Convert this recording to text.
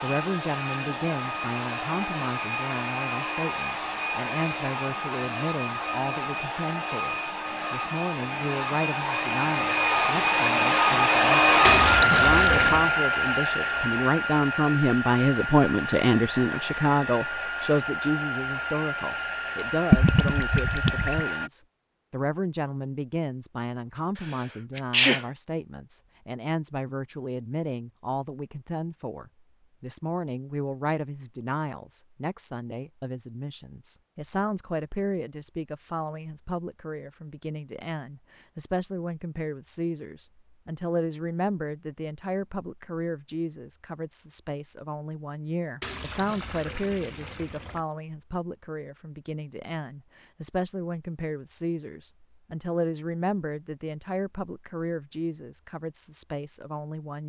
The Reverend Gentleman begins by uncompromising ground all of our statements, and ends by virtually admitting all that we contend for. This morning, we were right of his denial. Next Sunday, the line of apostles and bishops coming right down from him by his appointment to Anderson of Chicago shows that Jesus is historical. It does, but only to Episcopalians. The Reverend Gentleman begins by an uncompromising denial of our statements, and ends by virtually admitting all that we contend for. This morning, we will write of his denials, next Sunday of his admissions. It sounds quite a period to speak of following his public career from beginning to end, especially when compared with Caesar's, until it is remembered that the entire public career of Jesus covered the space of only 1 year. It sounds quite a period to speak of following his public career from beginning to end, especially when compared with Caesar's, until it is remembered that the entire public career of Jesus covered the space of only 1 year.